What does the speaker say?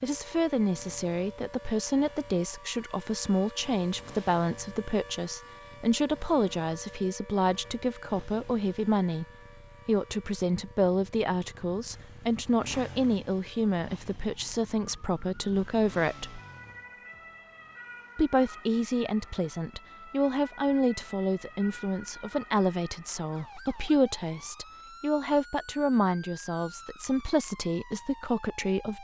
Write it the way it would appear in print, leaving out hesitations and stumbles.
It is further necessary that the person at the desk should offer small change for the balance of the purchase, and should apologize if he is obliged to give copper or heavy money. He ought to present a bill of the articles, and not show any ill humour if the purchaser thinks proper to look over it. Be both easy and pleasant. You will have only to follow the influence of an elevated soul, a pure taste. You will have but to remind yourselves that simplicity is the coquetry of